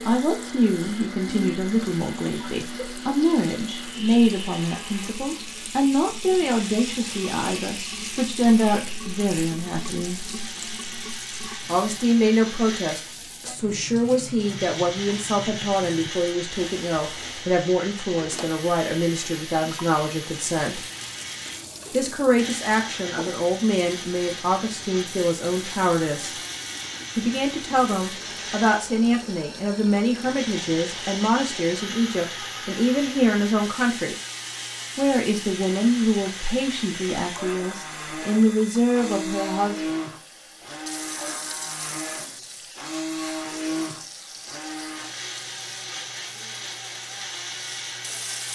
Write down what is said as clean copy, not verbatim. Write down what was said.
I once knew, he continued a little more gravely, a marriage made upon that principle, and not very audaciously either, which turned out very unhappily. Augustine made no protest. So sure was he that what he himself had taught him before he was taken ill would have more influence than a rite administered without his knowledge and consent. This courageous action of an old man made Augustine feel his own cowardice. He began to tell them about St. Anthony and of the many hermitages and monasteries in Egypt, and even here in his own country. Where is the woman who will patiently acquiesce in the reserve of her husband?